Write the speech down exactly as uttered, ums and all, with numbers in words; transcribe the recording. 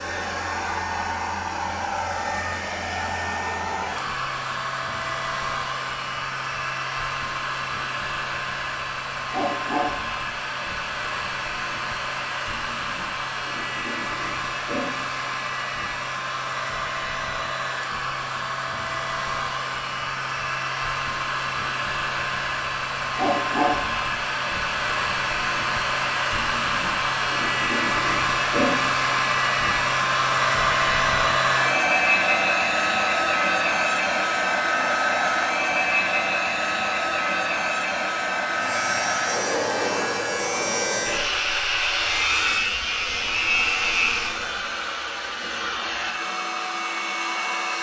(no speech)